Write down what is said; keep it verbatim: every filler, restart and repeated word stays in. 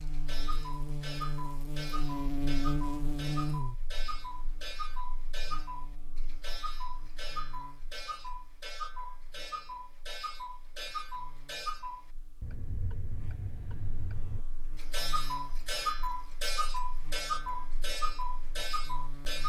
(no speech)